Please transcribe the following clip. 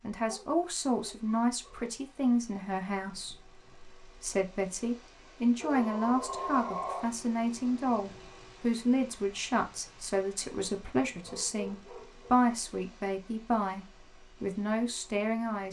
and has all sorts of nice pretty things in her house," said Betty, enjoying a last hug of the fascinating doll, whose lids would shut so that it was a pleasure to sing "Bye, sweet baby, bye," with no staring eyes